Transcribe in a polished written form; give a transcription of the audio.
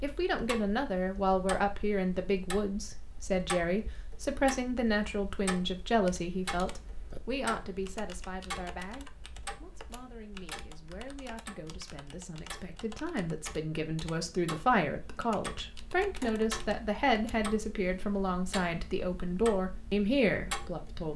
"If we don't get another while we're up here in the big woods," said Jerry, suppressing the natural twinge of jealousy he felt, "we ought to be satisfied with our bag. What's bothering me is where we ought to go to spend this unexpected time that's been given to us through the fire at the college." Frank noticed that the head had disappeared from alongside the open door. "I'm here," Bluff told